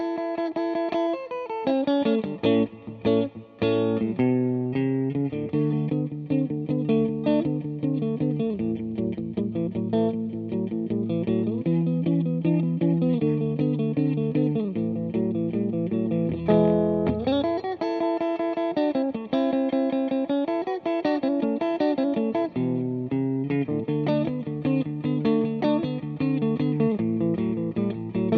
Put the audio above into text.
(no speech)